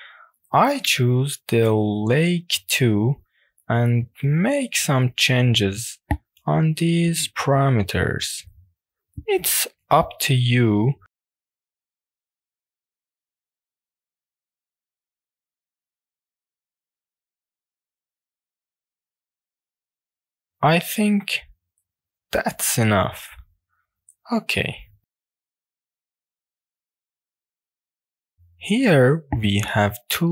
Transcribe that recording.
I choose the lake too and make some changes on these parameters. It's up to you. I think that's enough. Okay. Here we have two